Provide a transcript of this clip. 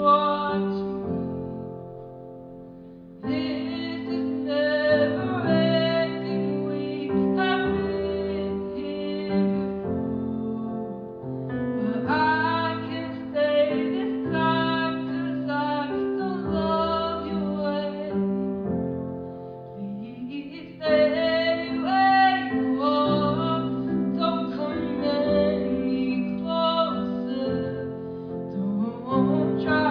(no speech)